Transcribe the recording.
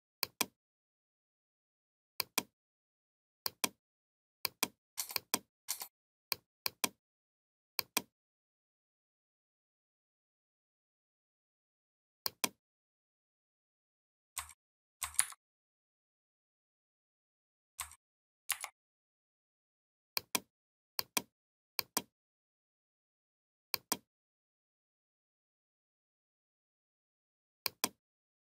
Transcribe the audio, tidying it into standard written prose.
(no speech)